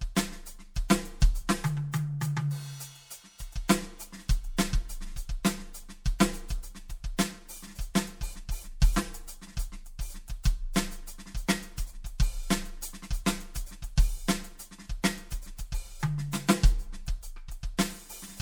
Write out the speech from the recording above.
(no speech)